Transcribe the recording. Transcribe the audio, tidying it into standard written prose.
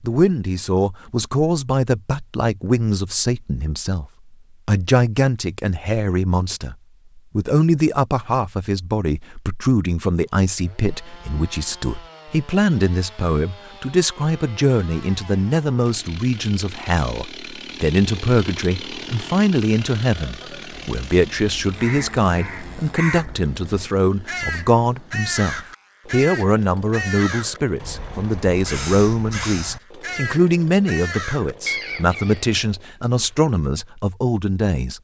The wind, he saw, was caused by the bat-like wings of Satan himself, a gigantic and hairy monster, with only the upper half of his body protruding from the icy pit in which he stood. He planned in this poem to describe a journey into the nethermost regions of hell, then into purgatory, and finally into heaven, where Beatrice should be his guide and conduct him to the throne of God himself. Here were a number of noble spirits from the days of Rome and Greece, including many of the poets, mathematicians, and astronomers of olden days.